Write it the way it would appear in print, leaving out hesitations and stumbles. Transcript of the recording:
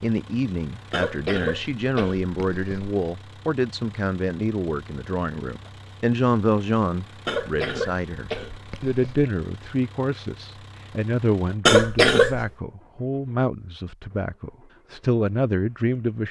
In the evening, after dinner, she generally embroidered in wool or did some convent needlework in the drawing room, and Jean Valjean read beside her. At a dinner of 3 courses, another one dreamed of tobacco, whole mountains of tobacco. Still another dreamed of a